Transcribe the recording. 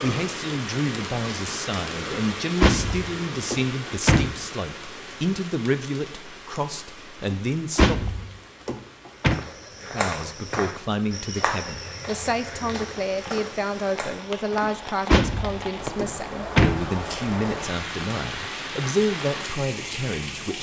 He hastily drew the boughs aside, and Jimmy steadily descended the steep slope, entered the rivulet, crossed, and then stopped hours before climbing to the cabin. The safe Tom declared he had found open, with a large part of its contents missing. And within a few minutes after 9, observed that private carriage which